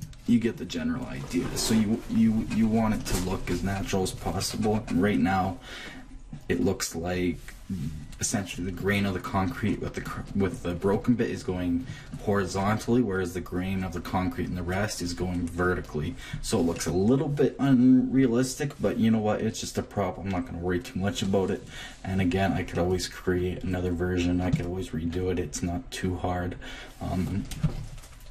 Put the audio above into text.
you get the general idea. So you want it to look as natural as possible. And right now, it looks like essentially the grain of the concrete with the broken bit is going horizontally, whereas the grain of the concrete and the rest is going vertically. So it looks a little bit unrealistic, but you know what? It's just a prop. I'm not going to worry too much about it. And again, I could always create another version. I could always redo it. It's not too hard.